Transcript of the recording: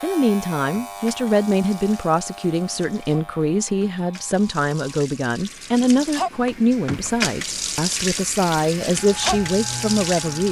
In the meantime, Mr. Redmayne had been prosecuting certain inquiries he had some time ago begun, and another quite new one besides, asked with a sigh, as if she waked from a reverie.